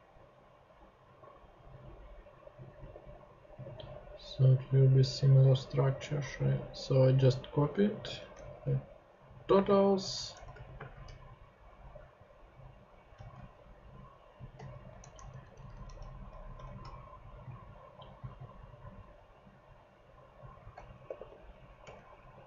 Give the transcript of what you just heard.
So it will be similar structure. So I just copied the totals.